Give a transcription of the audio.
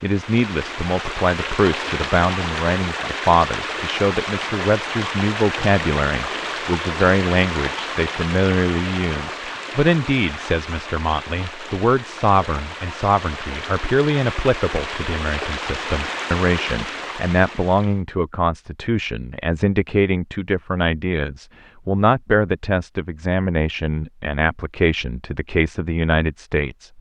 It is needless to multiply the proofs that abound in the writings of the Fathers to show that Mr. Webster's new vocabulary was the very language they familiarly used. But indeed, says Mr. Motley, the words sovereign and sovereignty are purely inapplicable to the American system, and that belonging to a constitution, as indicating two different ideas, will not bear the test of examination and application to the case of the United States.